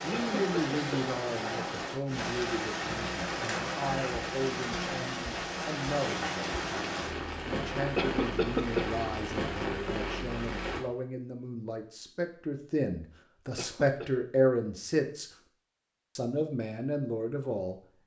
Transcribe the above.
We individuals are like the phone booth is a pile of holding and knowing the chances of meaning rise in her, like Shannon flowing in the moonlight, spectre thin. The spectre Aaron sits, son of man and lord of all.